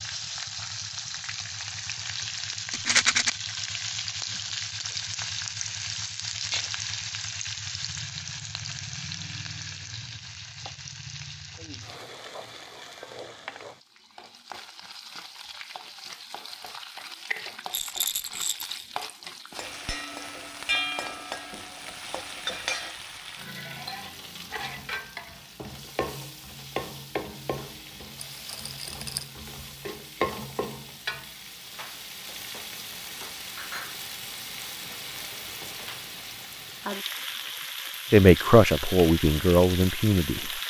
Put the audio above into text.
They may crush a poor weeping girl with impunity.